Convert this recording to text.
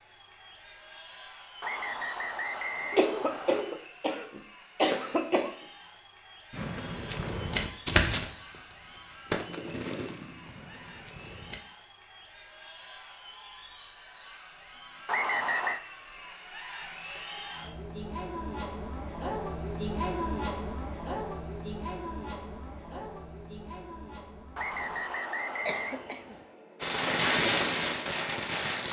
(no speech)